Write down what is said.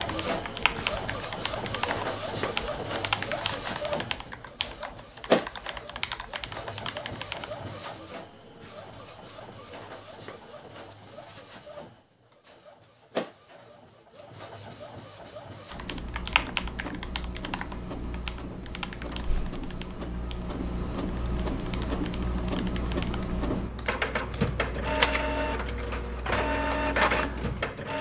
(no speech)